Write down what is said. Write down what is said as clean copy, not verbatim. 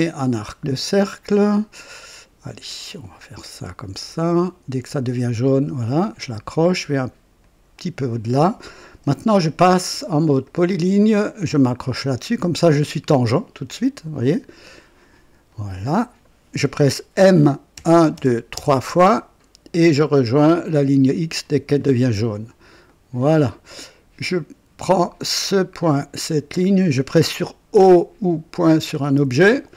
Et un arc de cercle. Allez, on va faire ça comme ça. Dès que ça devient jaune, voilà, je l'accroche, je vais un petit peu au-delà. Maintenant, je passe en mode polyligne, je m'accroche là-dessus, comme ça je suis tangent tout de suite, vous voyez. Voilà, je presse M 1, 2, 3 fois et je rejoins la ligne X dès qu'elle devient jaune. Voilà, je prends ce point, cette ligne, je presse sur O ou point sur un objet.